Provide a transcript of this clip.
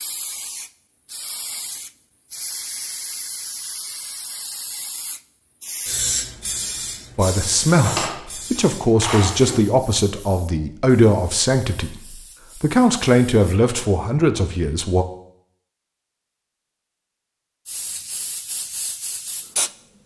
by the smell, which of course was just the opposite of the odor of sanctity. The counts claimed to have lived for hundreds of years